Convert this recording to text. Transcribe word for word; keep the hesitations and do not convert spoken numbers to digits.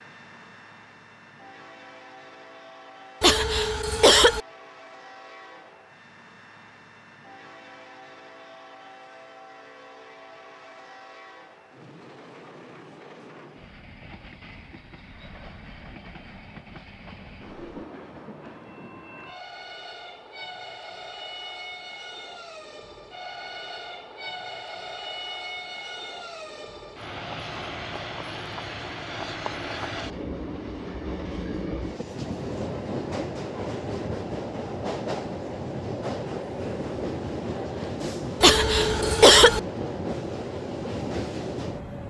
(no speech)